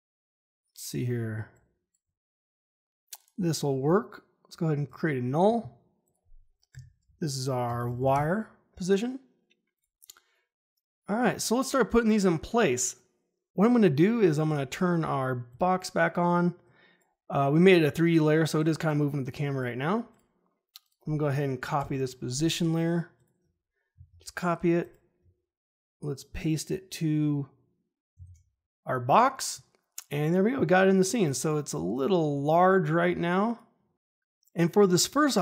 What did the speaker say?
Let's see here. This will work. Let's go ahead and create a null. This is our wire position. All right, so let's start putting these in place. What I'm going to do is I'm going to turn our box back on. We made it a 3D layer, so it is kind of moving with the camera right now. I'm going to go ahead and copy this position layer. Let's copy it. Let's paste it to our box. And there we go, we got it in the scene. So it's a little large right now. And for this first